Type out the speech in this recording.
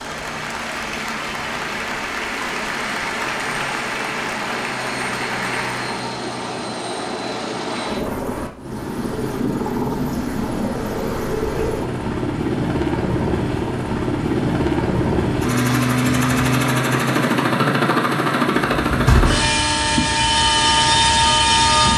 (no speech)